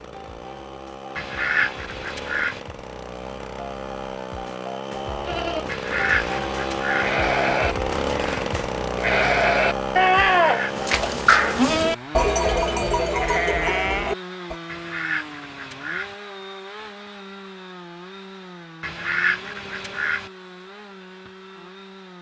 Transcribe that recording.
(no speech)